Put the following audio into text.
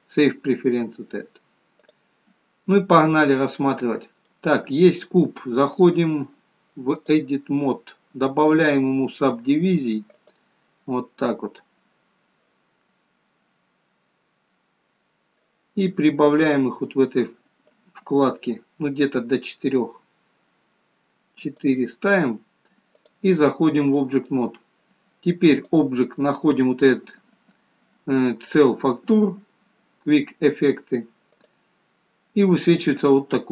Save Preference вот это. Ну и погнали рассматривать. Так, есть куб. Заходим в Edit Mode. Добавляем ему Subdivision. Вот так вот. И прибавляем их вот в этой вкладке. Ну где-то до 4. 4 ставим. И заходим в Object Mode. Теперь Object находим вот этот Cell Factor. Quick эффекты. И высвечивается вот такой.